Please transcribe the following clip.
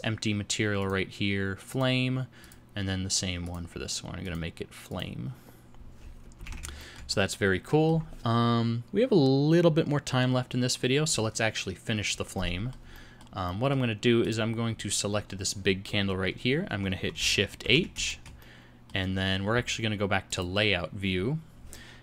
empty material right here, flame, and then the same one for this one. I'm going to make it flame. So that's very cool. We have a little bit more time left in this video, so let's actually finish the flame. What I'm going to do is I'm going to select this big candle right here. I'm going to hit Shift H, and then we're actually going to go back to Layout View.